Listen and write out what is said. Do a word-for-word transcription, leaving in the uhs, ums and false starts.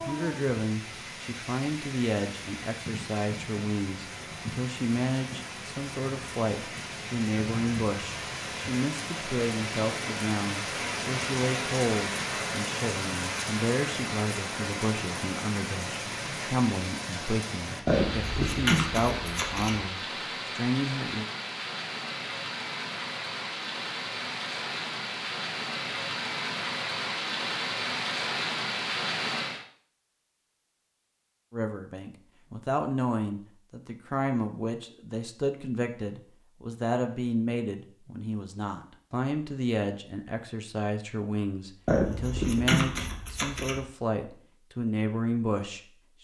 Hunger-driven, she climbed to the edge and exercised her wings until she managed some sort of flight to a neighboring bush. She missed the twig and fell to the ground, where she lay cold and shivering, and there she glided through the bushes and underbrush, trembling and quaking, but pushing stoutly onward, straining her ears. Riverbank, without knowing that the crime of which they stood convicted was that of being mated when he was not. Climbed to the edge and exercised her wings until she managed some sort of flight to a neighboring bush.